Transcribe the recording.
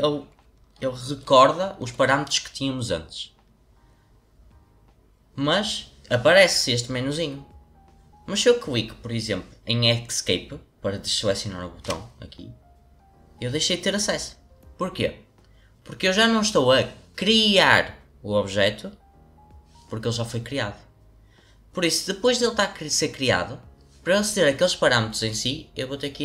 Ele recorda os parâmetros que tínhamos antes. Mas aparece este menuzinho. Mas se eu clico, por exemplo, em Escape, para desselecionar o botão aqui, eu deixei de ter acesso. Porquê? Porque eu já não estou a criar o objeto, porque ele já foi criado. Por isso, depois de ele estar a ser criado, para ele ter aqueles parâmetros em si, eu vou ter que ir